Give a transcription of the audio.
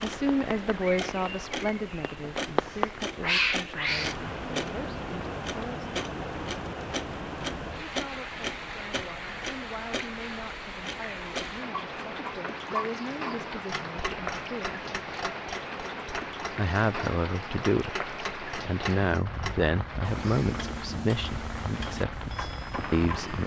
As soon as the boys saw the splendid negative and the clear-cut lights and shadows, they burst into a chorus of laughter. He saw what Jack's plan was, and while he may not have entirely agreed with such a course, there was no disposition to interfere. "I have, however, to do it, and now and then I have moments of submission and acceptance. It leaves an